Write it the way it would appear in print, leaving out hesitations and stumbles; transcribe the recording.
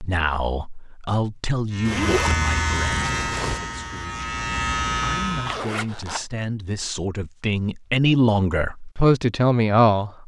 Now, I'll tell you what, my friend. I'm not going to stand this sort of thing any longer. Supposed to tell me all.